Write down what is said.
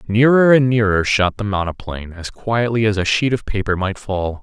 Nearer and nearer shot the monoplane, as quietly as a sheet of paper might fall.